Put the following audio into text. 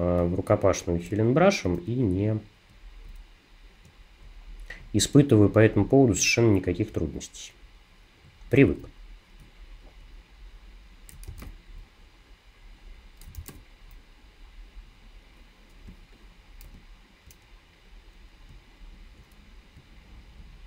в рукопашную Хеленбрашем и не испытываю по этому поводу совершенно никаких трудностей. Привык.